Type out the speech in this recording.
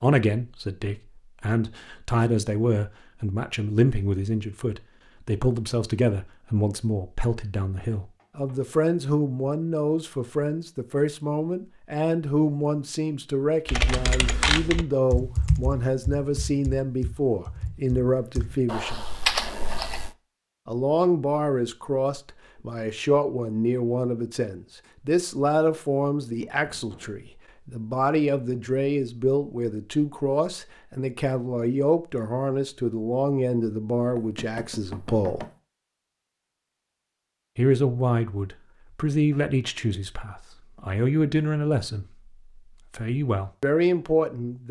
"On again," said Dick, and, tired as they were, and Matcham limping with his injured foot, they pulled themselves together and once more pelted down the hill. Of the friends whom one knows for friends the first moment, and whom one seems to recognize even though one has never seen them before, interrupted Feversham. A long bar is crossed by a short one near one of its ends. This latter forms the axle-tree. The body of the dray is built where the two cross, and the cattle are yoked or harnessed to the long end of the bar, which acts as a pole. "Here is a wide wood. Prithee, let each choose his path. I owe you a dinner and a lesson. Fare ye well." Very important